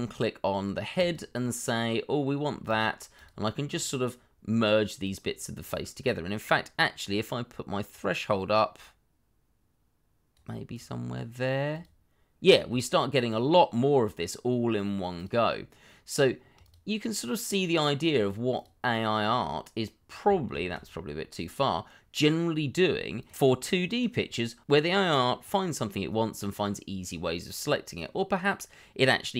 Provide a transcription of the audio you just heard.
and click on the head and say, oh, we want that, and I can just sort of merge these bits of the face together. And in fact, actually, if I put my threshold up, maybe somewhere there, yeah, we start getting a lot more of this all in one go. So you can sort of see the idea of what AI art is probably, that's probably a bit too far, generally doing for 2D pictures, where the AI art finds something it wants and finds easy ways of selecting it, or perhaps it actually